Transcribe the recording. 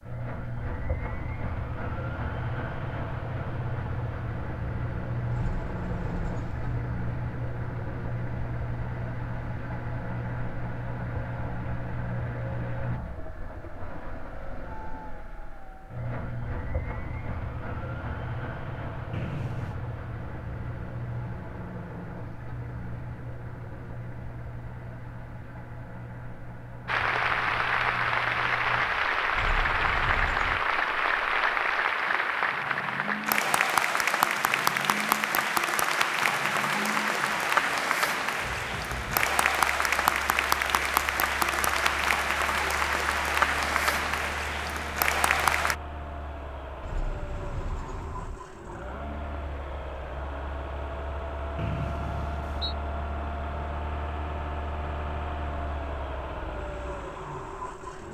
(no speech)